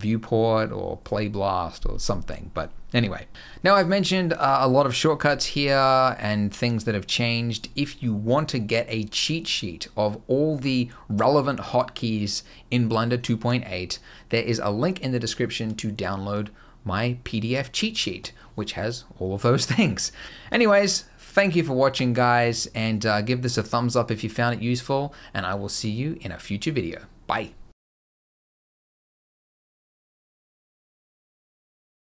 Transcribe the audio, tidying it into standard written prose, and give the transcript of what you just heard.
viewport or play blast or something. But anyway, now I've mentioned a lot of shortcuts here and things that have changed. If you want to get a cheat sheet of all the relevant hotkeys in Blender 2.8, there is a link in the description to download my PDF cheat sheet, which has all of those things. Anyways, thank you for watching, guys, and give this a thumbs up if you found it useful, and I will see you in a future video. Bye.